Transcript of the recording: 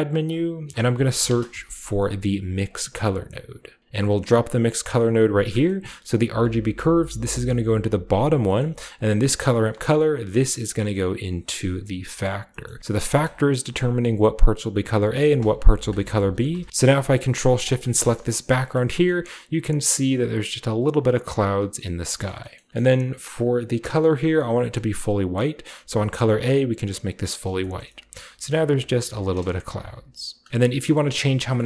menu, and I'm going to search for the mix color node. And we'll drop the mix color node right here. So the RGB curves, this is going to go into the bottom one. And then this color ramp color, this is going to go into the factor. So the factor is determining what parts will be color A and what parts will be color B. So now if I Control Shift and select this background here, you can see that there's just a little bit of clouds in the sky. And then for the color here, I want it to be fully white. So on color A, we can just make this fully white. So now there's just a little bit of clouds. And then if you want to change how many